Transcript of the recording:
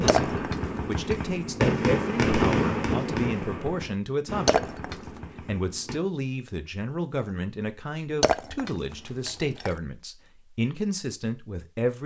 which dictates that every power ought to be in proportion to its object, and would still leave the general government in a kind of tutelage to the State governments, inconsistent with every